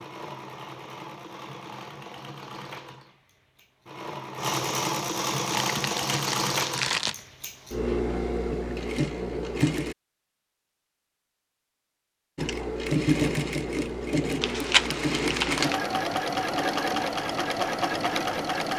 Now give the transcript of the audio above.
(no speech)